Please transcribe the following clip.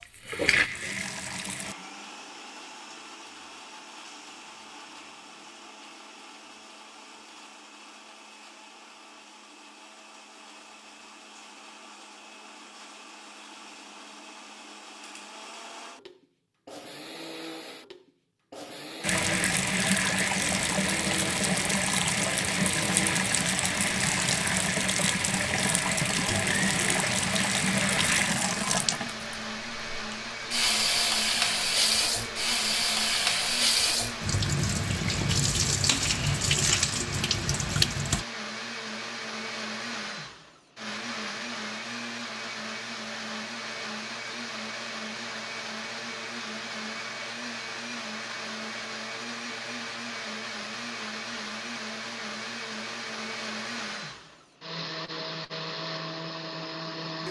(no speech)